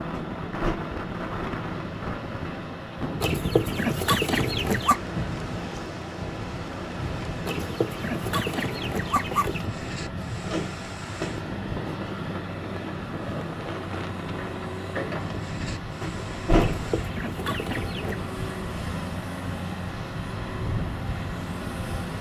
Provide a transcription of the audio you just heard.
(no speech)